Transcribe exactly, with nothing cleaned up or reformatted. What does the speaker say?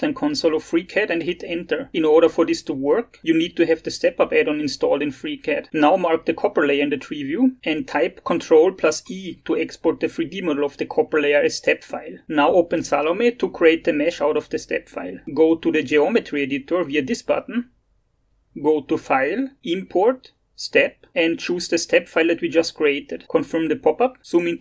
then console of FreeCAD and hit enter. In order for this to work, you need to have the StepUp add-on installed in FreeCAD. Now mark the copper layer in the tree view and type Control plus E to export the three D model of the copper layer as step file. Now open Salome to create the mesh out of the step file. Go to the geometry editor via this button. Go to File, Import, Step, and choose the step file that we just created. Confirm the pop-up, zoom in